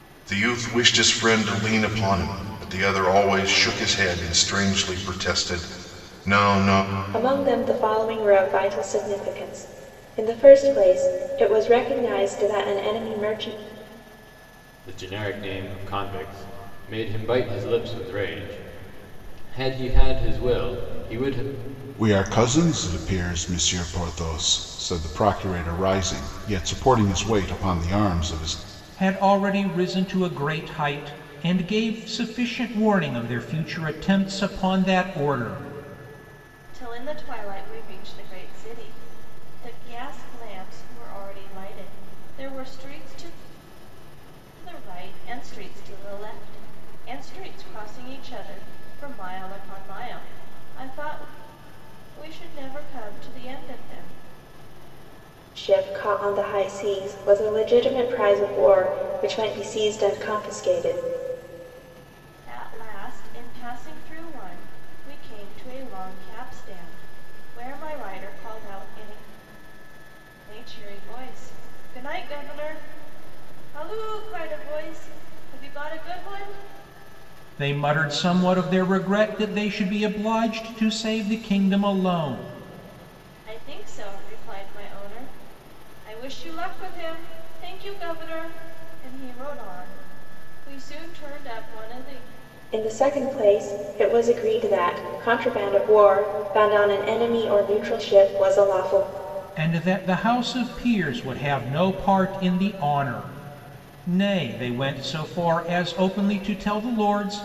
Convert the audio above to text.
The youth wished his friend to lean upon him, but the other always shook his head and strangely protested, "No, no." Among them the following were of vital significance. In the first place, it was recognized that an enemy merchant, the generic name of convicts, made him bite his lips with rage. Had he had his will, he would have... "We are cousins, it appears, Monsieur Porthos," said the procurator, rising, yet supporting his weight upon the arms of his... had already risen to a great height, and gave sufficient warning of their future attempts upon that order. Till in the twilight we reached the great city. The gas lamps were already lighted. There were streets to the right and streets to the left, and streets crossing each other for mile upon mile. I thought we should never come to the end of them. Ship caught on the high seas was a legitimate prize of war which might be seized and confiscated. At last, in passing through one, we came to a long capstan, where my rider called out in a cheery voice, "Good night, Governor." "Halloo," cried a voice. "Have you got a good one?" They muttered somewhat of their regret that they should be obliged to save the kingdom alone. "I think so," replied my owner. "I wish you luck with him. Thank you, Governor." And he rode on. We soon turned up one of the... In the second place, it was agreed that contraband of war found on an enemy or neutral ship was unlawful, and that the House of Peers would have no part in the honor. Nay, they went so far as openly to tell the lords